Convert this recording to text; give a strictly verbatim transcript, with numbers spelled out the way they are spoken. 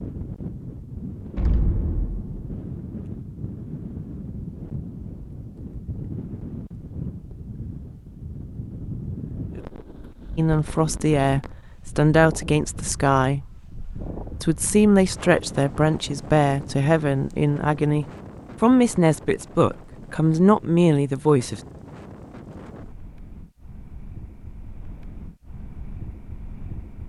And frosty air stand out against the sky. 'Twould seem they stretch their branches bare to heaven in agony. From Miss Nesbit's book comes not merely the voice of